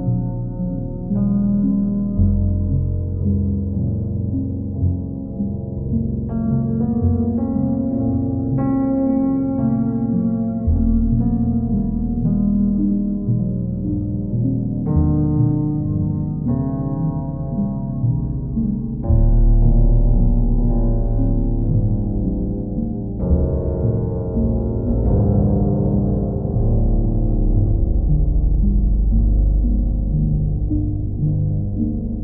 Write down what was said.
(no speech)